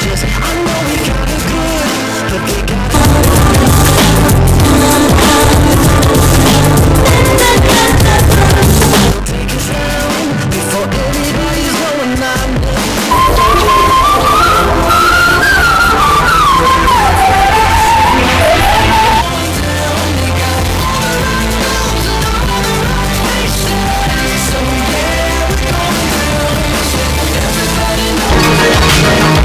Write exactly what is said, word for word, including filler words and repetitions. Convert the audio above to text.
(no speech)